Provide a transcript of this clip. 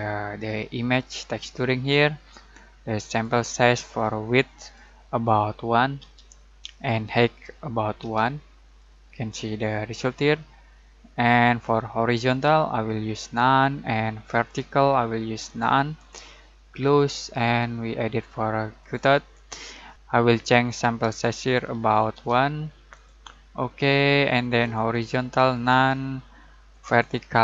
the image texturing here. The sample size for width about 1 and height about 1. You can see the result here. And for horizontal I will use none, and vertical I will use none. Close, and we edit for a cutout. I will change sample size here about 1. Okay, and then horizontal none, vertical